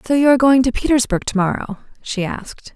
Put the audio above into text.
So you're going to Petersburg tomorrow? She asked.